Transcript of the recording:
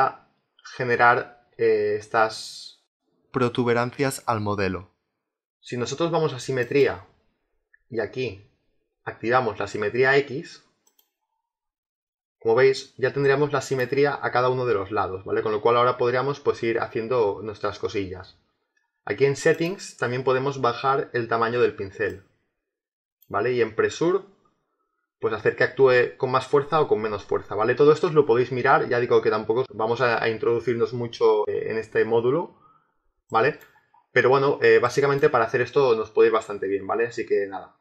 generar estas protuberancias al modelo. Si nosotros vamos a simetría y aquí activamos la simetría X, como veis ya tendríamos la simetría a cada uno de los lados, ¿vale? Con lo cual ahora podríamos pues ir haciendo nuestras cosillas. Aquí en Settings también podemos bajar el tamaño del pincel, ¿vale? Y en Pressure pues hacer que actúe con más fuerza o con menos fuerza, ¿vale? Todo esto os lo podéis mirar, ya digo que tampoco vamos a introducirnos mucho en este módulo, ¿vale? Pero bueno, básicamente para hacer esto nos puede ir bastante bien, ¿vale? Así que nada,